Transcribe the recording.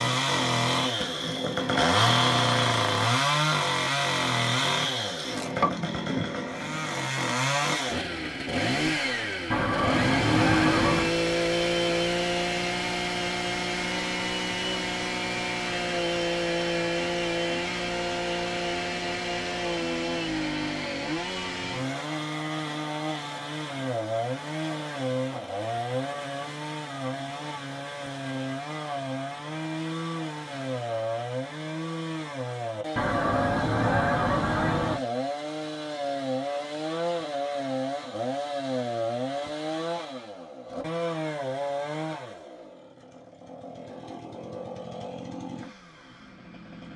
(no speech)